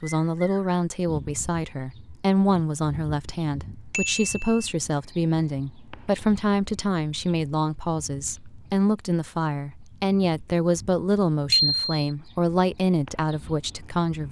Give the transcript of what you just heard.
was on the little round table beside her, and one was on her left hand, which she supposed herself to be mending. But from time to time she made long pauses, and looked in the fire, and yet there was but little motion of flame or light in it out of which to conjure